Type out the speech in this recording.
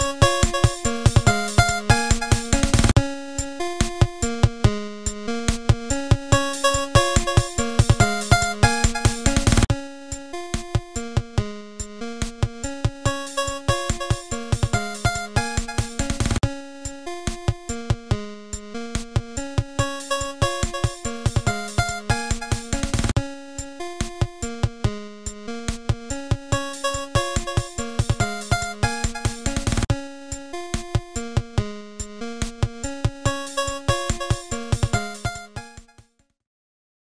(no speech)